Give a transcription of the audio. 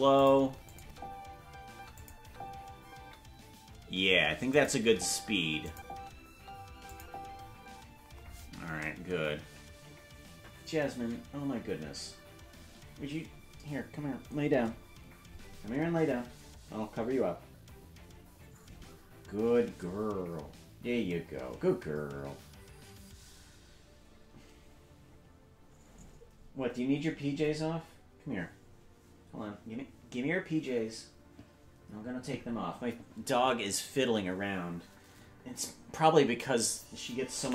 slow. Yeah, I think that's a good speed. Alright, good. Jasmine, oh my goodness. Would you... Here, come here, lay down. Come here and lay down. I'll cover you up. Good girl. There you go. Good girl. What, do you need your PJs off? Come here. Hold on. Give me your PJs. I'm gonna take them off. My dog is fiddling around. It's probably because she gets so